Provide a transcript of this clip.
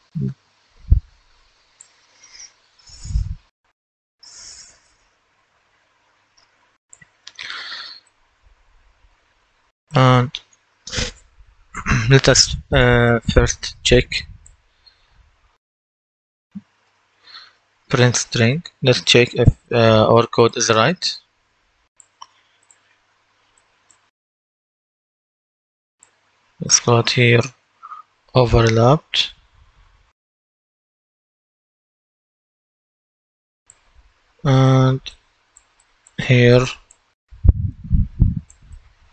And let us first check print string. Let's check if our code is right. Let's got here overlapped. And here